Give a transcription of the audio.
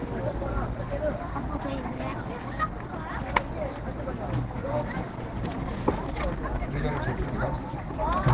(no speech)